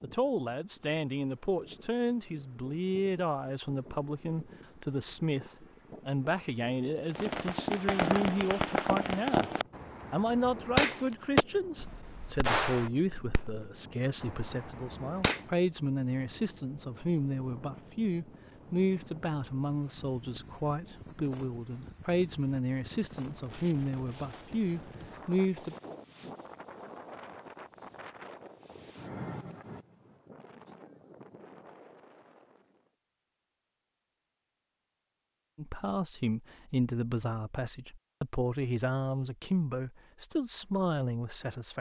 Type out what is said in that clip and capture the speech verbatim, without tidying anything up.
The tall lad standing in the porch turned his bleared eyes from the publican to the smith, and back again, as if considering whom he ought to fight now. "Am I not right, good Christians?" said the tall youth, with a scarcely perceptible smile. Tradesmen and their assistants, of whom there were but few, moved about among the soldiers quite bewildered. Tradesmen and their assistants, of whom there were but few, moved and passed him into the bazaar passage. The porter, his arms akimbo, stood smiling with satisfaction.